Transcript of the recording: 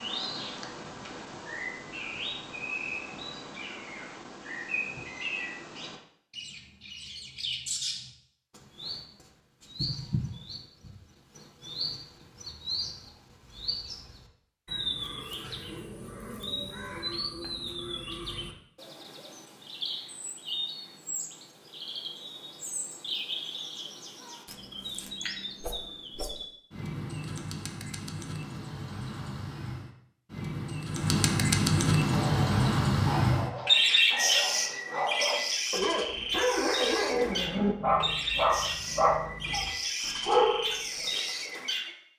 (no speech)